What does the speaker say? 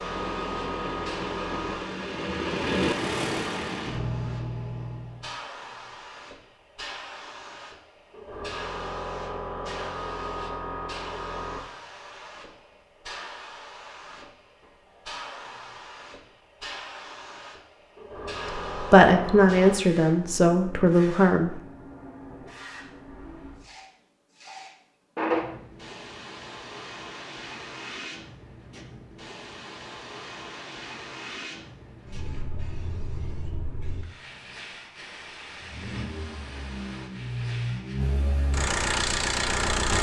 But I could not answer them, so 'twere little harm.